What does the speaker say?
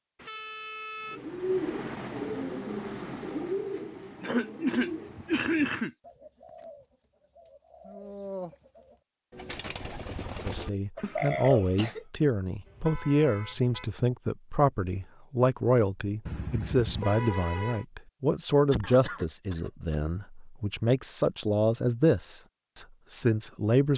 And always tyranny. Pothier seems to think that property, like royalty, exists by divine right. What sort of justice is it, then, which makes such laws as this? Since labor's